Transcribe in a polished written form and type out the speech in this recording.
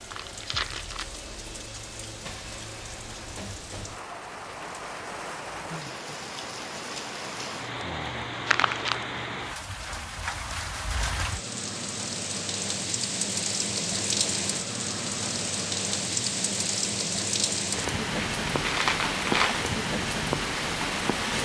(no speech)